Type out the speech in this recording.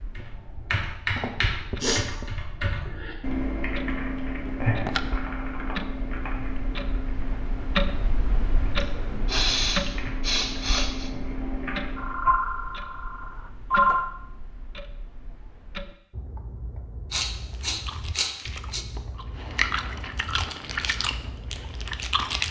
(no speech)